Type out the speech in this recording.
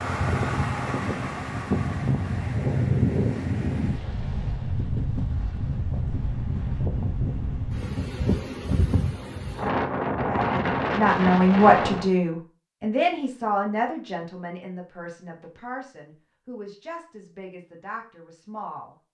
not knowing what to do. And then he saw another gentleman in the person of the parson, who was just as big as the doctor was small.